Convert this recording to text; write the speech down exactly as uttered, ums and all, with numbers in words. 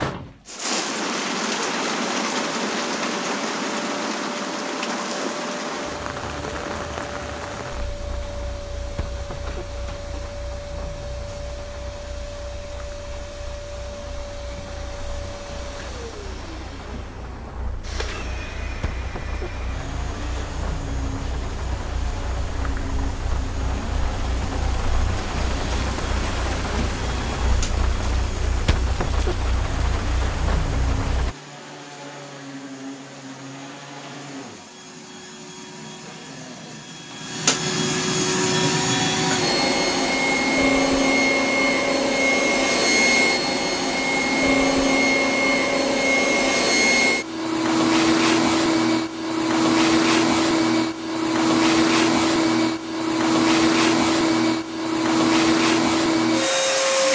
(no speech)